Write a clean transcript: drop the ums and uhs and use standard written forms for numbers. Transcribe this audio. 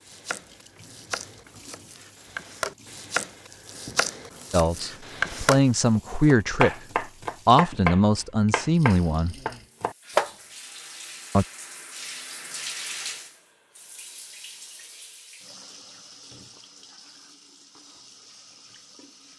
Adults playing some queer trick, often the most unseemly one.